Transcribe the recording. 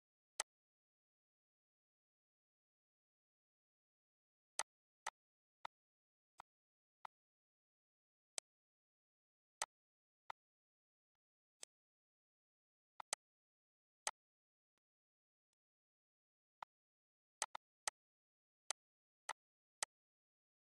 (no speech)